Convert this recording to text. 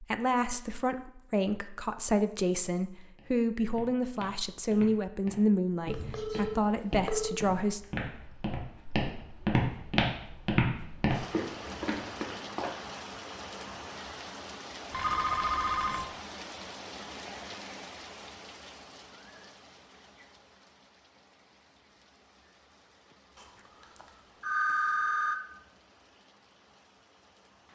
At last the front rank caught sight of Jason, who, beholding the flash of so many weapons in the moonlight, had thought it best to draw his